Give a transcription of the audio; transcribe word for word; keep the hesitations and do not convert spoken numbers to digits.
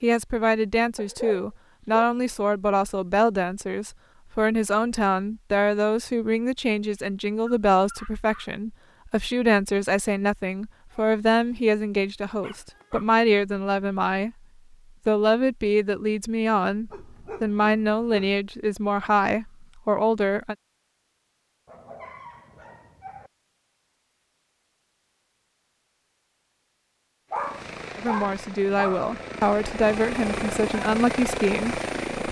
He has provided dancers too, not only sword but also bell dancers, for in his own town there are those who ring the changes and jingle the bells to perfection. Of shoe dancers I say nothing, for of them he has engaged a host. But mightier than love am I, though love it be that leads me on, then mine no lineage is more high, or older. Remorse to do thy will, power to divert him from such an unlucky scheme.